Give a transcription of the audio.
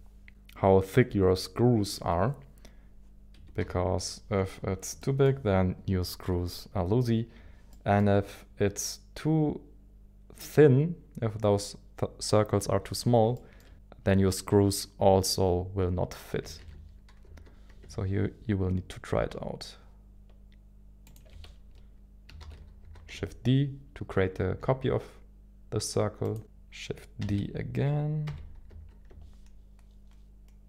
how thick your screws are, because if it's too big, then your screws are loosey, and if it's too thin, if those circles are too small, then your screws also will not fit. So here you will need to try it out. Shift D to create a copy of the circle. Shift D again.